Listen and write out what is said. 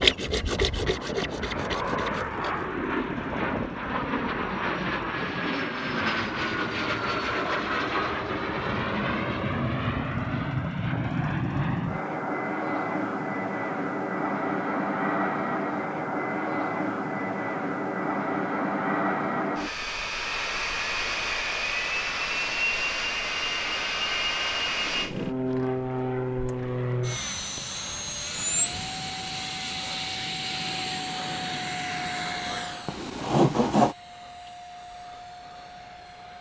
(no speech)